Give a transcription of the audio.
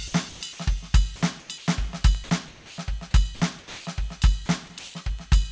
(no speech)